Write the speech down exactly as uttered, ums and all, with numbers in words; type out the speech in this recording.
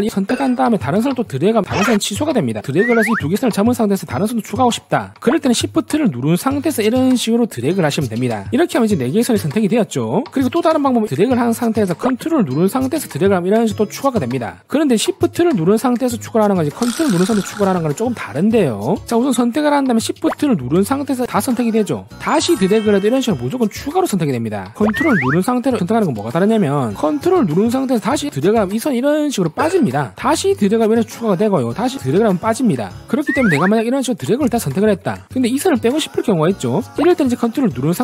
선택한 다음에 다른 선을 또 드래그하면 다른 선은 취소가 됩니다. 드래그를 해서 이 두 개 선을 잡은 상태에서 다른 선도 추가하고 싶다. 그럴 때는 시프트를 누른 상태에서 이런 식으로 드래그를 하시면 됩니다. 이렇게 하면 이제 네 개의 선이 선택이 되었죠. 그리고 또 다른 방법은 드래그를 하는 상태에서 컨트롤을 누른 상태에서 드래그를 하면 이런 식으로 또 추가가 됩니다. 그런데 시프트를 누른 상태에서 추가를 하는 거지 컨트롤 누른 상태에서 추가를 하는 거는 조금 다른데요. 자, 우선 선택을 한 다음에 시프트를 누른 상태에서 다 선택이 되죠. 다시 드래그를 해도 이런 식으로 무조건 추가로 선택이 됩니다. 컨트롤 누른 상태로 선택하는 건 뭐가 다르냐면 컨트롤 누른 상태에서 다시 드래그하면 이 선 이런 식으로 빠집니다. 다시 드래그하면 이런 추가가 되고요. 다시 드래그하면 빠집니다. 그렇기 때문에 내가 만약 이런 식으로 드래그를 다 선택을 했다. 근데 이 선을 빼고 싶을 경우가 있죠. 이럴 때는 이제 컨트롤 누른 상태